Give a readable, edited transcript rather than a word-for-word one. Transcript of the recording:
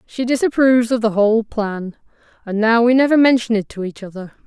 She disapproves of the whole plan, and now we never mention it to each other.